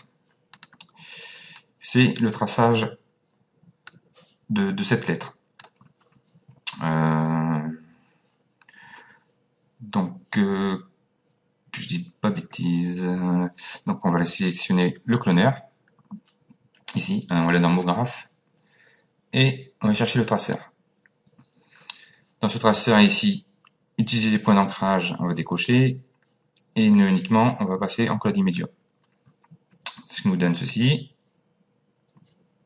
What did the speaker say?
c'est le traçage de cette lettre. Donc, que je dis pas bêtise. Donc, on va sélectionner le cloneur. Ici, on va aller dans Move Graph. Et on va chercher le traceur. Dans ce traceur ici, utiliser les points d'ancrage, on va décocher. Et uniquement, on va passer en Cloud Image. Ce qui nous donne ceci.